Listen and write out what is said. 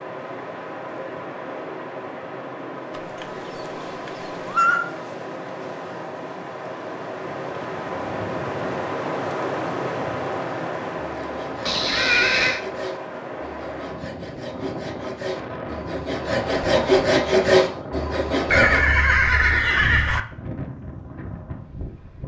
(no speech)